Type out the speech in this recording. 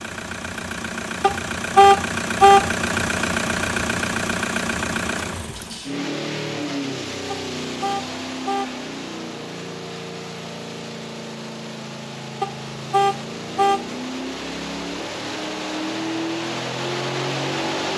(no speech)